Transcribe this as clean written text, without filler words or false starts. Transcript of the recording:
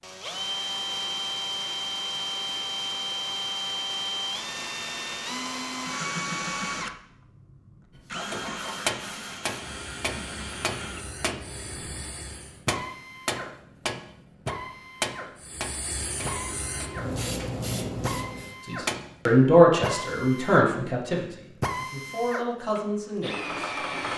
In Dorchester returned from captivity with 4 little cousins and neighbors.